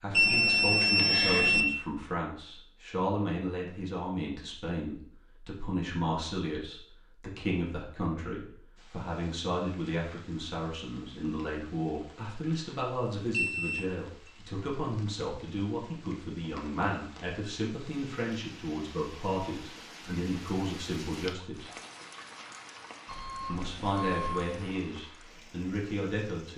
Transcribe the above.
After the expulsion of the Saracens from France, Charlemagne led his army into Spain to punish Marsilius, the king of that country, for having sided with the African Saracens in the late war. After Mr. Ballard's visit to the jail, he took upon himself to do what he could for the young man, out of sympathy and friendship towards both parties, and in the cause of simple justice. We must find out where he is, and Ricciardetto too.